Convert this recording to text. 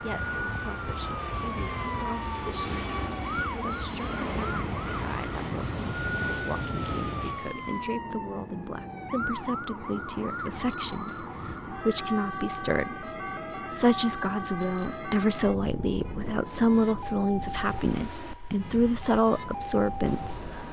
Yes, it was selfish, and I hated selfishness. The Lord struck the sun from the sky that morning in his walking canopy coat and draped the world in black, imperceptibly to your affections, which cannot be stirred. Such is God's will, ever so lightly, without some little thrillings of happiness, and through the subtle absorbance